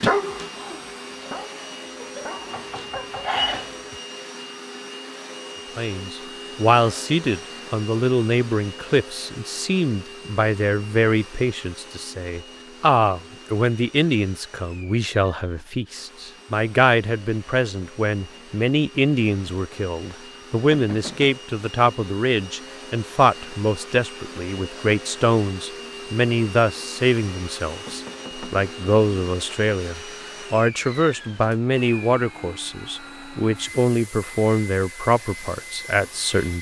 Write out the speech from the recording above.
Plains, while seated on the little neighboring cliffs, seemed by their very patience to say, "Ah, when the Indians come, we shall have a feast." My guide had been present when many Indians were killed. The women escaped to the top of the ridge and fought most desperately with great stones, many thus saving themselves, like those of Australia, are traversed by many watercourses, which only perform their proper parts at certain